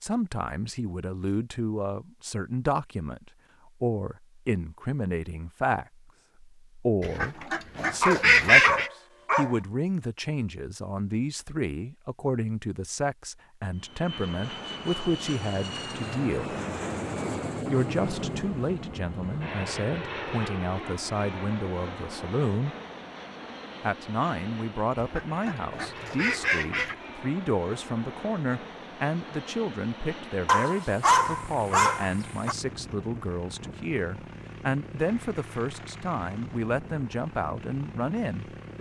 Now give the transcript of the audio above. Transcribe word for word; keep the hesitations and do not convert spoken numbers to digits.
Sometimes he would allude to a certain document, or incriminating facts, or certain letters. He would ring the changes on these three according to the sex and temperament with which he had to deal. "You're just too late, gentlemen," I said, pointing out the side window of the saloon. "At nine we brought up at my house, D Street, three doors from the corner, and the children picked their very best for Polly and my six little girls to hear, and then for the first time we let them jump out and run in.